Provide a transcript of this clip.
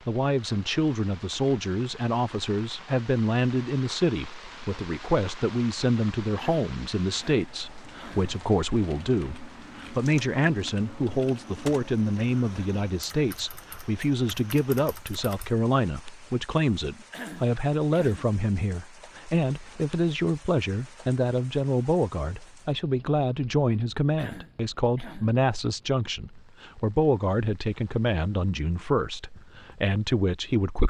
The wives and children of the soldiers and officers have been landed in the city with the request that we send them to their homes in the States, which of course we will do. But Major Anderson, who holds the fort in the name of the United States, refuses to give it up to South Carolina, which claims it. I have had a letter from him here, and if it is your pleasure and that of General Beauregard, I shall be glad to join his command. It's called Manassas Junction, where Beauregard had taken command on June 1st, and to which he would quickly